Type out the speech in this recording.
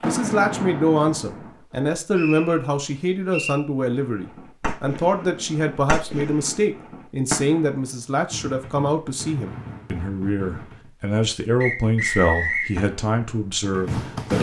Mrs. Latch made no answer, and Esther remembered how she hated her son to wear livery, and thought that she had perhaps made a mistake in saying that Mrs. Latch should have come out to see him. In her rear, and as the aeroplane fell, he had time to observe that